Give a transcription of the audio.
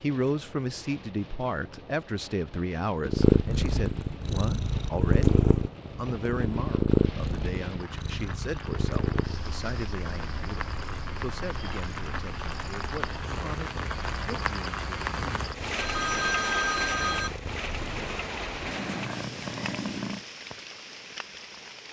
He rose from his seat to depart, after a stay of 3 hours, and she said, "What, already?" On the very morrow of the day on which she had said to herself, "Decidedly I am beautiful," Cosette began to attention to her foot. Her father entered. "What do you want with me?"